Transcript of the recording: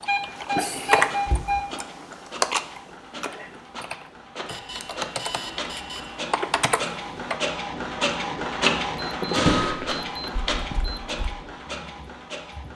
(no speech)